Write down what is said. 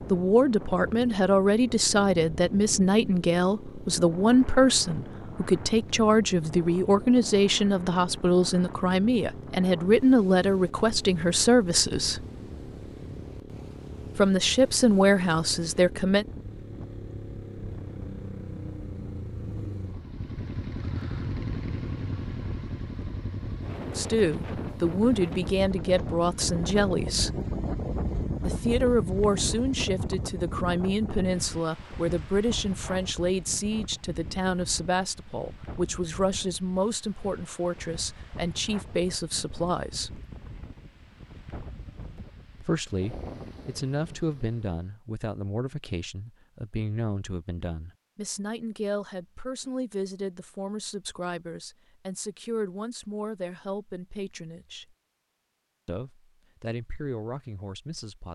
The War Department had already decided that Miss Nightingale was the one person who could take charge of the reorganization of the hospitals in the Crimea, and had written a letter requesting her services. From the ships and warehouses there commenced stew. The wounded began to get broths and jellies. The theater of war soon shifted to the Crimean Peninsula, where the British and French laid siege to the town of Sebastopol, which was Russia's most important fortress and chief base of supplies. Firstly, it's enough to have been done without the mortification of being known to have been done. Miss Nightingale had personally visited the former subscribers and secured once more their help and patronage. That Imperial Rocking Horse Mrs. Potts